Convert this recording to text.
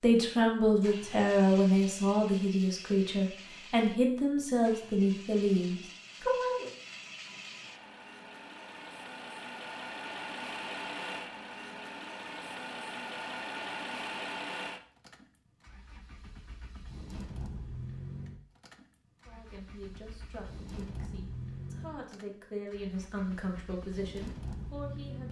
They trembled with terror when they saw the hideous creature and hid themselves beneath the leaves. Come on! He had just struck the pink sea. It's hard to think clearly in his uncomfortable position, for he had